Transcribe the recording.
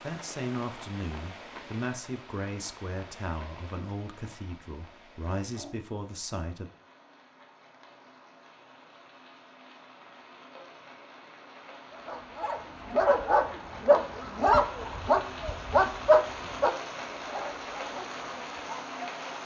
That same afternoon, the massive grey square tower of an old cathedral rises before the sight of